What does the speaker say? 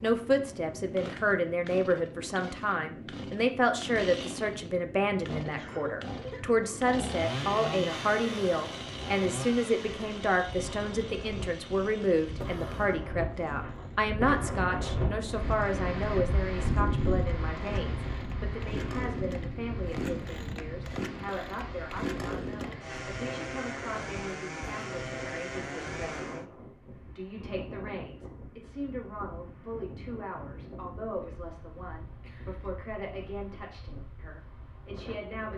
No footsteps had been heard in their neighborhood for some time, and they felt sure that the search had been abandoned in that quarter. Towards sunset, all ate a hearty meal, and as soon as it became dark, the stones at the entrance were removed, and the party crept out. I am not Scotch, nor so far as I know is there any Scotch blood in my veins, but the name has been in the family of 15 years. How it got there, I do not know. If we should come across any of these scoundrels that are interested in Jessica, do you take the reins? It seemed to Ronald fully 2 hours, although it was less than one, before Greta again touched her, and she had now